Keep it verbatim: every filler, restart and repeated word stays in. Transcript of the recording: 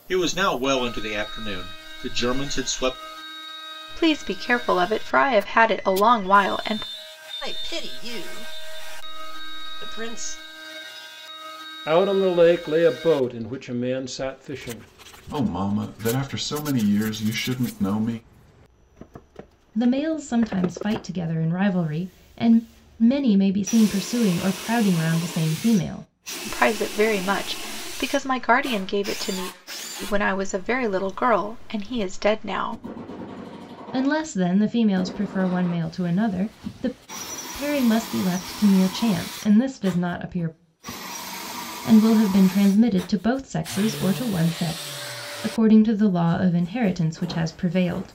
It was now well into the afternoon. The Germans had swept. Please be careful of it, for I have had it a long while, and I pity you. The prince. Out on the lake lay a boat in which a man sat fishing. Oh, Mama, that after so many years you shouldn't know me. The males sometimes fight together in rivalry, and many may be seen pursuing or crowding around the same female. I prize it very much, because my guardian gave it to me when I was a very little girl, and he is dead now. Unless, then, the females prefer one male to another, the pairing must be left to mere chance, and this does not appear and will have been transmitted to both sexes or to one sex, according to the law of inheritance which has prevailed.